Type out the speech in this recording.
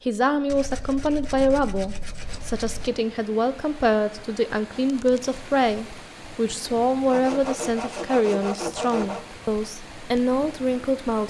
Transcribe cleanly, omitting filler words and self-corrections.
His army was accompanied by a rabble, such as Keating had well compared to the unclean birds of prey, which swarm wherever the scent of carrion is strong. An old wrinkled mountain